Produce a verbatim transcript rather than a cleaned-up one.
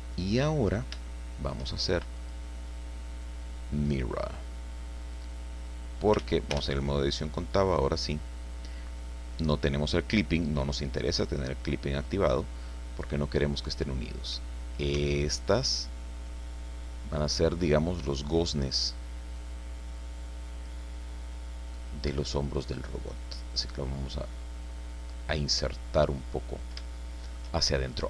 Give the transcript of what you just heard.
Y ahora vamos a hacer mirror, porque vamos a ir al modo de edición con tab. Ahora sí, no tenemos el clipping, no nos interesa tener el clipping activado porque no queremos que estén unidos. Estas van a ser, digamos, los goznes de los hombros del robot, así que lo vamos a, a insertar un poco hacia adentro.